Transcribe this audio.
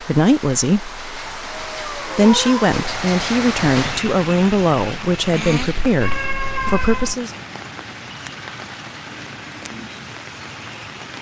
"Good night, Lizzie." Then she went, and he returned to a room below, which had been prepared for purposes